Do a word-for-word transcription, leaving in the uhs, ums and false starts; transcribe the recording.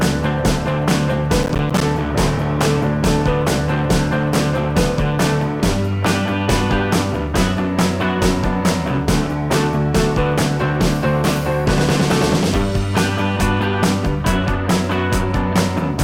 (no speech)